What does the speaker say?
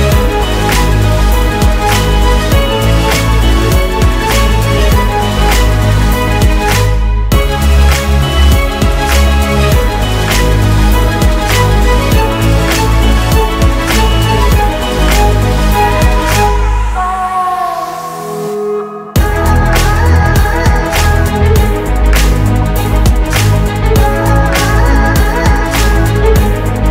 (no speech)